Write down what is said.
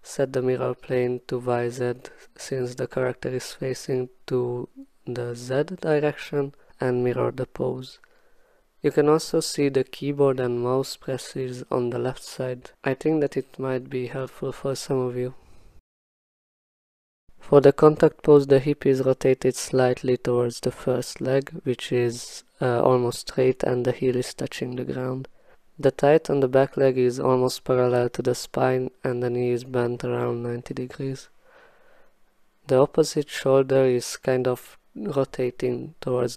set the mirror plane to YZ since the character is facing to the Z direction, and mirror the pose. You can also see the keyboard and mouse presses on the left side. I think that it might be helpful for some of you. For the contact pose, the hip is rotated slightly towards the first leg, which is almost straight, and the heel is touching the ground. The tight on the back leg is almost parallel to the spine, and the knee is bent around 90 degrees. The opposite shoulder is kind of rotating towards